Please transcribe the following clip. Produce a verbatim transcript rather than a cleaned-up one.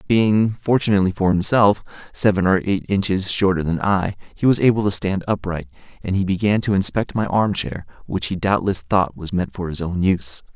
Being, fortunately for himself, seven or eight inches shorter than I, he was able to stand upright, and he began to inspect my armchair, which he doubtless thought was meant for his own use.